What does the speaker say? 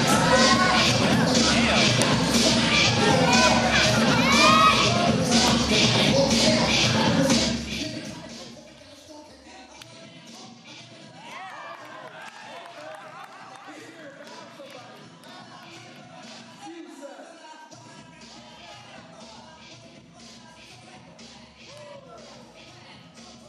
(no speech)